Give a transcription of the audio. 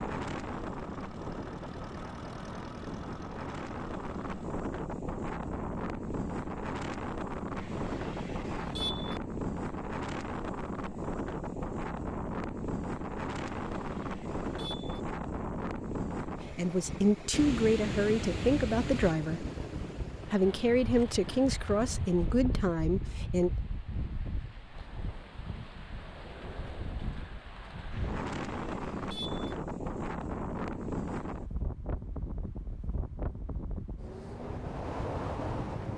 and was in too great a hurry to think about the driver. Having carried him to King's Cross in good time, and